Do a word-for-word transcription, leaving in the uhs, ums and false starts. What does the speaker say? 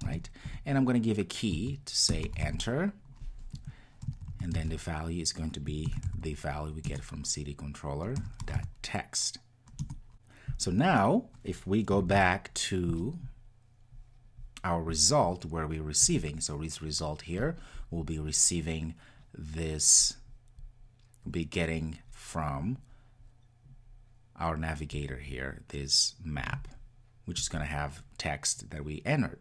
right? And I'm going to give a key to say enter, and then the value is going to be the value we get from cdcontroller.text. So now, if we go back to our result where we're receiving, so this result here will be receiving this, we'll be getting from our navigator here this map, which is going to have text that we entered.